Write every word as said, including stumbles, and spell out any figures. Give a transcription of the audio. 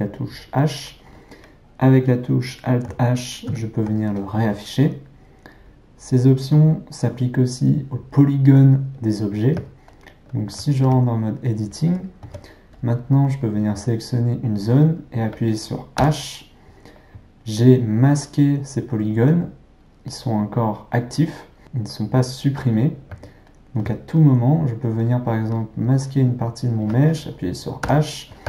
la touche H. Avec la touche Alt H, je peux venir le réafficher. Ces options s'appliquent aussi au polygone des objets. Donc si je rentre en mode Editing, maintenant je peux venir sélectionner une zone et appuyer sur H. J'ai masqué ces polygones, ils sont encore actifs, ils ne sont pas supprimés. Donc à tout moment, je peux venir par exemple masquer une partie de mon mesh, appuyer sur H.